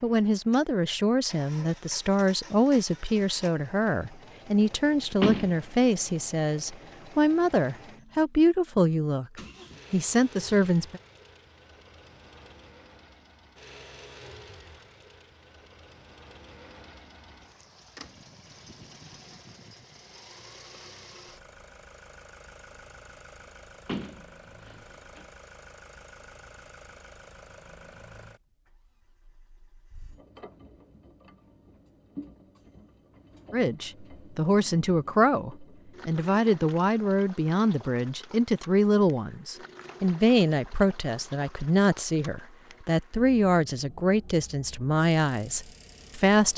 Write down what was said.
But when his mother assures him that the stars always appear so to her, and he turns to look in her face, he says, "Why, mother, how beautiful you look!" He sent the servants back. Bridge, the horse into a crow, and divided the wide road beyond the bridge into 3 little ones. In vain I protest that I could not see her, that 3 yards is a great distance to my eyes. Fast